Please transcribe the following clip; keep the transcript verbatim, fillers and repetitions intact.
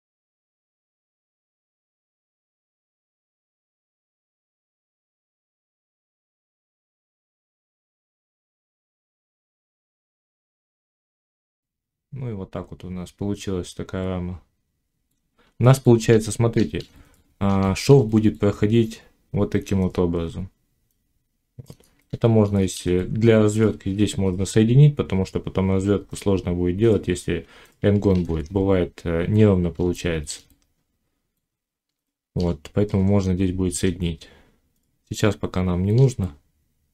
Ну и вот так вот у нас получилась такая рама. У нас получается, смотрите, шов будет проходить вот таким вот образом. Это можно, если для развертки здесь можно соединить, потому что потом развертку сложно будет делать, если энгон будет. Бывает неровно получается. Вот, поэтому можно здесь будет соединить. Сейчас пока нам не нужно.